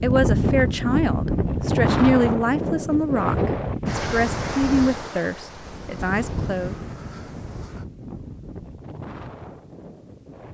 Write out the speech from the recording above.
It was a fair child, stretched nearly lifeless on the rock, its breast heaving with thirst, its eyes closed.